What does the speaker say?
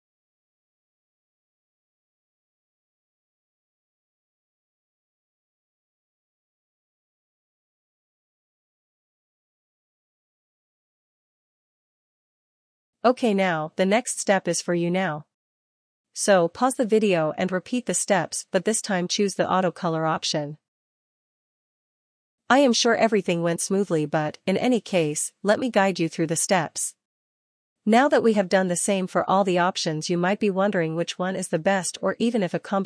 Okay, now, the next step is for you now. So, pause the video and repeat the steps, but this time choose the auto color option. I am sure everything went smoothly, but, in any case, let me guide you through the steps. Now that we have done the same for all the options, you might be wondering which one is the best, or even if a combination